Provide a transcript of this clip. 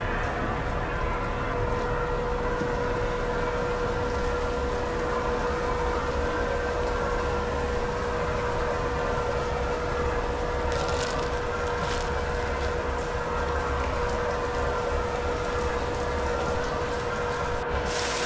(no speech)